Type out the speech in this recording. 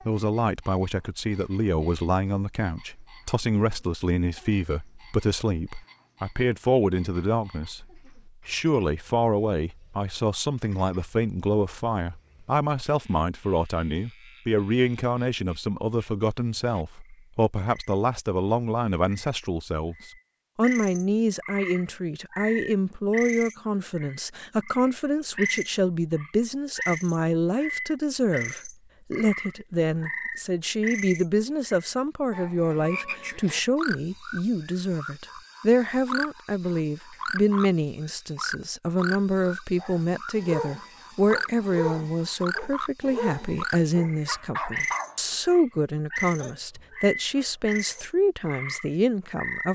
There was a light by which I could see that Leo was lying on the couch, tossing restlessly in his fever, but asleep. I peered forward into the darkness. Surely, far away, I saw something like the faint glow of fire. I myself might, for aught I knew, be a reincarnation of some other forgotten self, or perhaps the last of a long line of ancestral selves. On my knees I entreat, I implore your confidence, a confidence which it shall be the business of my life to deserve. Let it then, said she, be the business of some part of your life to show me you deserve it. There have not, I believe, been many instances of a number of people met together where everyone was so perfectly happy as in this company. So good an economist that she spends 3 times the income of